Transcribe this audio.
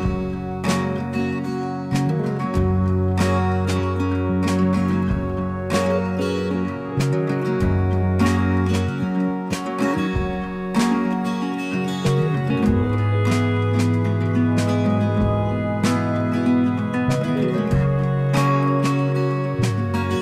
(no speech)